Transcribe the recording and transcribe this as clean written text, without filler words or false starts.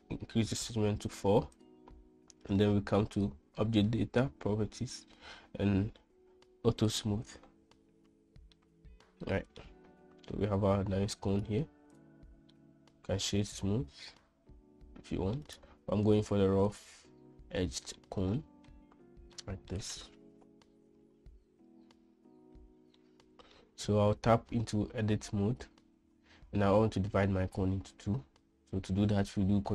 increase the segment to 4, and then we come to object data, properties, and auto smooth. Right, so we have our nice cone here. You can shade smooth if you want. I'm going for the rough edged cone like this. So I'll tap into edit mode, and I want to divide my cone into 2. So to do that, we do